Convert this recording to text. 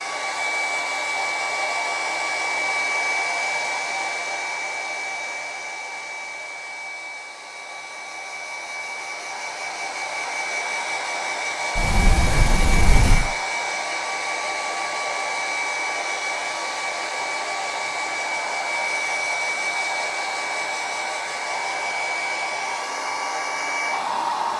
(no speech)